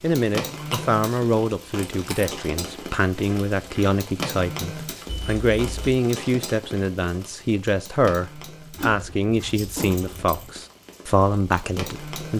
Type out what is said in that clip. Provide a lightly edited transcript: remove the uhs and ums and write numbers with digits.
In a minute, the farmer rode up to the two pedestrians, panting with acteonic excitement, and Grace, being a few steps in advance, he addressed her, asking if she had seen the fox, fallen back a little, and